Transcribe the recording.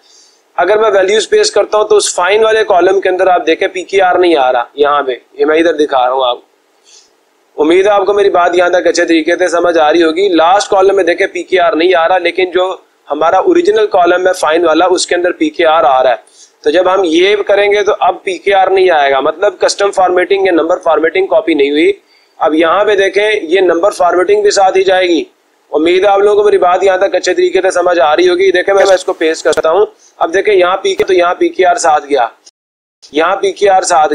अगर मैं values paste करता हूं तो उस फाइन वाले कॉलम के अंदर आप देखें PQR नहीं आ रहा, यहाँ पे ये मैं इधर दिखा रहा हूँ आपको। उम्मीद है आपको मेरी बात यहाँ तक अच्छे तरीके से समझ आ रही होगी। लास्ट कॉलम में देखें PQR नहीं आ रहा, लेकिन जो हमारा ओरिजिनल कॉलम है फाइन वाला उसके अंदर PQR आ रहा है। तो जब हम ये करेंगे तो अब PQR नहीं आएगा, मतलब कस्टम फॉर्मेटिंग या नंबर फॉर्मेटिंग कॉपी नहीं हुई। अब यहाँ पे देखें ये नंबर फॉर्मेटिंग भी साथ ही जाएगी। उम्मीद है आप लोगों को मेरी बात यहाँ तक अच्छे तरीके से समझ आ रही होगी। देखें मैं इसको पेस्ट करता हूँ, अब देखें यहाँ PQ तो यहाँ PQR साथ गया, यहाँ PQR साथ